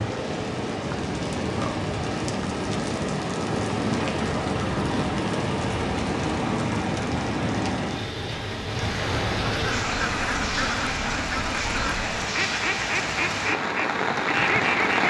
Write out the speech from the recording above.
(no speech)